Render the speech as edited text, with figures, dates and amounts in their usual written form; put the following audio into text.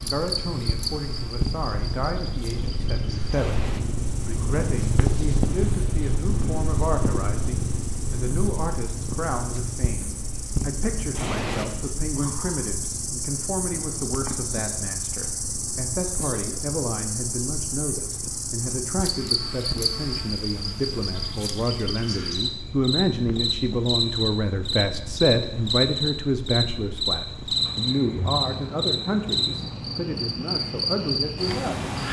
Garatoni, according to Vasari, died at the age of 77, regretting that he lived to see a new form of art arising, and a new artist crowned with fame. I pictured to myself the Penguin Primitives, and conformity was the worst of that master. At that party, Eveline had been much noticed, and had attracted the special attention of a young diplomat called Roger Landry, who, imagining that she belonged to a rather fast set, invited her to his bachelor's flat. He knew art in other countries, but it is not so ugly as we love.